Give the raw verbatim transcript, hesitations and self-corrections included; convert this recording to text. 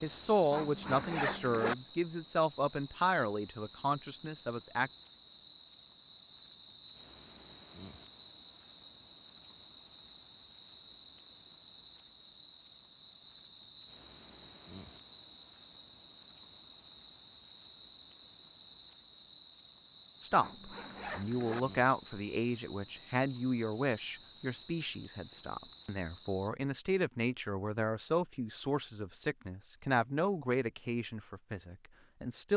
His soul, which nothing disturbs, gives itself up entirely to the consciousness of its act. Stop, and you will look out for the age at which, had you your wish, your species had stopped. And therefore, in a state of nature where there are so few sources of sickness, can have no great occasion for physic, and still